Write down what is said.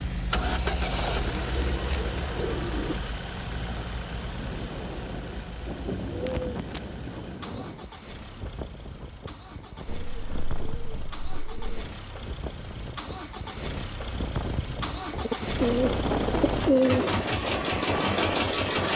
(no speech)